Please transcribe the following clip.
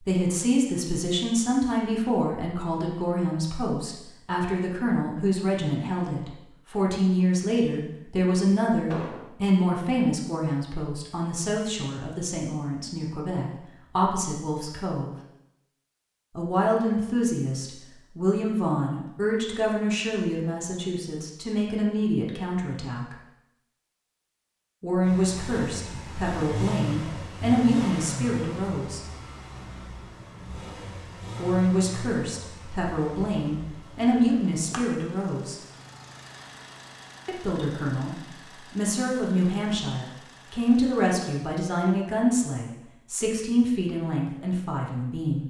They had seized this position some time before and called it Gorham's Post, after the colonel whose regiment held it. 14 years later, there was another and more famous Gorham's Post on the south shore of the St. Lawrence near Quebec, opposite Wolfe's Cove. A wild enthusiast, William Vaughan, urged Governor Shirley of Massachusetts to make an immediate counterattack. Warren was cursed, Pepperrell blamed, and a mutiny spirit arose. Warren was cursed, Pepperrell blamed, and a mutinous spirit arose. Shipbuilder Colonel Messer of New Hampshire came to the rescue by designing a gun sleigh 16 feet in length and 5 in the beam.